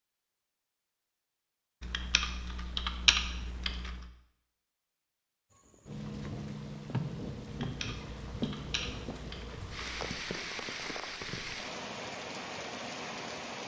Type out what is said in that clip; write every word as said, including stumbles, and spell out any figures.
(no speech)